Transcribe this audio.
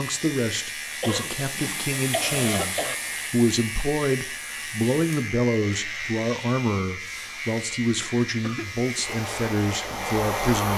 Amongst the rest was a captive king in chains, who was employed blowing the bellows to our armorer, whilst he was forging bolts and fetters for our prisoners.